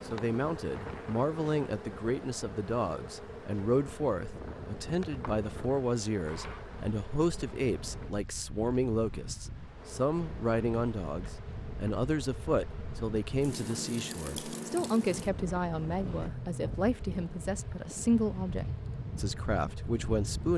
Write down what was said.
So they mounted, marveling at the greatness of the dogs, and rode forth, attended by the 4 wazirs, and a host of apes like swarming locusts, some riding on dogs, and others afoot, till they came to the seashore. Still Uncas kept his eye on Magua, as if life to him possessed but a single object. His craft, which went spooning